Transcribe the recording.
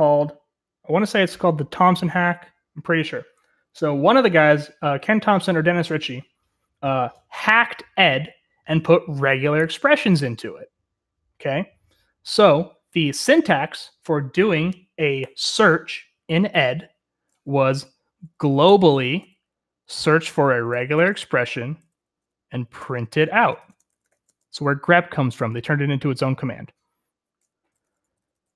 called, I want to say it's called the Thompson hack. I'm pretty sure. So one of the guys, Ken Thompson or Dennis Ritchie, hacked Ed and put regular expressions into it. Okay. So the syntax for doing a search in Ed was globally search for a regular expression and print it out. So where grep comes from, they turned it into its own command.